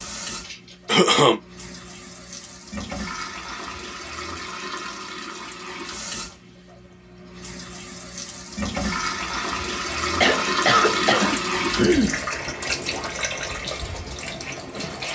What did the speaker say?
(no speech)